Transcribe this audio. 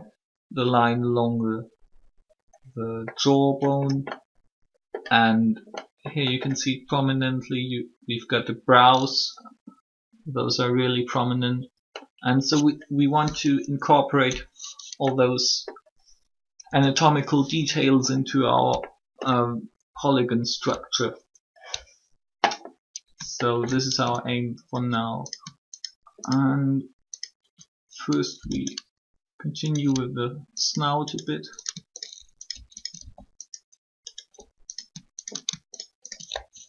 the line along the jawbone, and here you can see prominently we've got the brows. Those are really prominent, and so we want to incorporate all those anatomical details into our polygon structure. So this is our aim for now, and first we continue with the snout a bit.